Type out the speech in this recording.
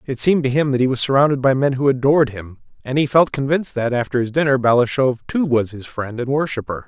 It seemed to him that he was surrounded by men who adored him, and he felt convinced that, after his dinner, Balashov too was his friend and worshipper.